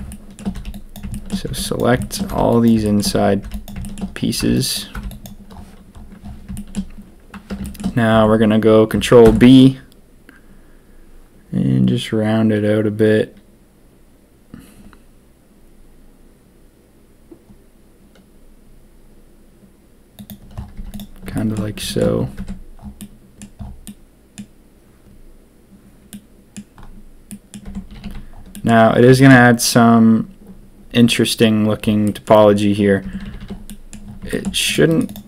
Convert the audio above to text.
So select all these inside pieces. Now we're going to go Control B and just round it out a bit. Kind of like so. Now it is going to add some interesting looking topology here. It shouldn't